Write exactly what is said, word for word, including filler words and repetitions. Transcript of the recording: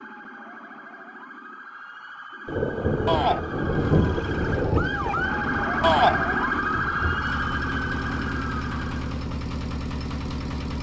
(no speech)